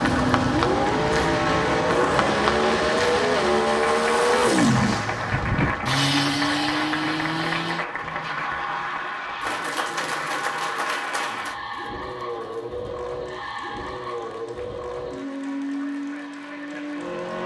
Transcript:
(no speech)